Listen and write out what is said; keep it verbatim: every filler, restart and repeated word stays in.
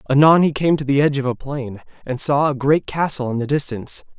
Anon he came to the edge of a plain, and saw a great castle in the distance.